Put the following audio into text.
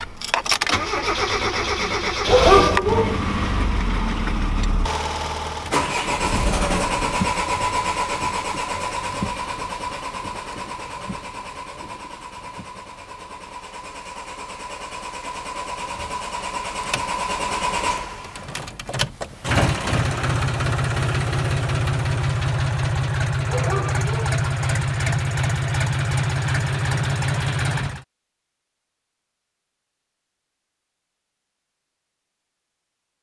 (no speech)